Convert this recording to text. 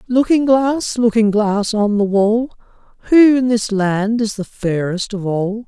Looking glass on the wall, who in this land is the fairest of all?